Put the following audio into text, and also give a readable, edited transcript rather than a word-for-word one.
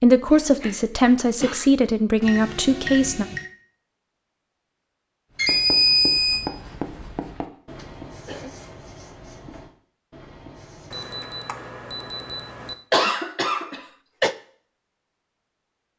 In the course of these attempts, I succeeded in bringing up 2 case numbers.